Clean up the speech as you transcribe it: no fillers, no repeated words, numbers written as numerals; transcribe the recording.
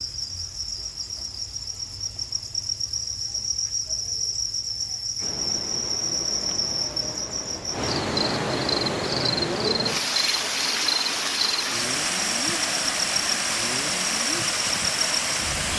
(no speech)